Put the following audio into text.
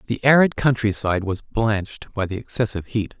The arid countryside was blanched by the excessive heat.